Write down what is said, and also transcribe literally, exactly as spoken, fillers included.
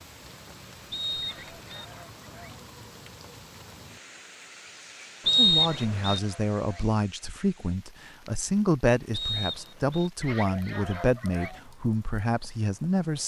In lodging houses they are obliged to frequent, a single bed is perhaps double to one with a bedmate whom perhaps he has never